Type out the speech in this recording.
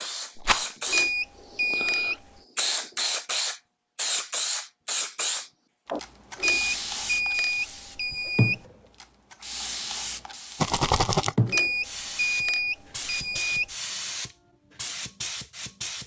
(no speech)